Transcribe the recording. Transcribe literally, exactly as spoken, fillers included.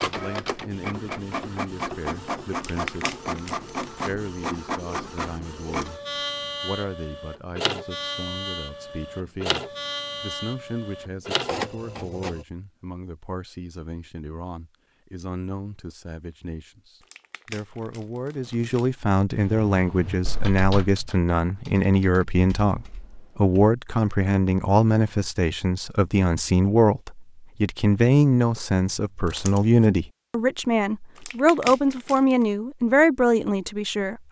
Blank in indignation and despair, the prince exclaimed, "Verily these gods that I adore, what are they but idols of stone without speech or feeling?" This notion, which has its historical origin among the Parsis of ancient Iran, is unknown to savage nations. Therefore, a word is usually found in their languages analogous to none in any European tongue, a word comprehending all manifestations of the unseen world, yet conveying no sense of personal unity. A rich man, the world opens before me anew, and very brilliantly to be sure.